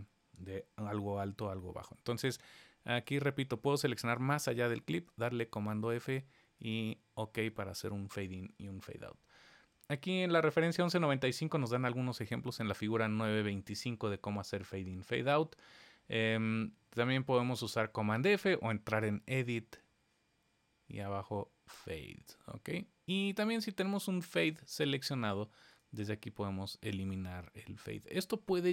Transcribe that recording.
algo alto a algo bajo. Entonces aquí repito, puedo seleccionar más allá del clip, darle comando F y OK para hacer un fade in y un fade out. Aquí en la referencia 1195 nos dan algunos ejemplos en la figura 925 de cómo hacer fade in, fade out. También podemos usar command F o entrar en edit y abajo fade, ¿ok? Y también si tenemos un fade seleccionado, desde aquí podemos eliminar el fade. Esto puede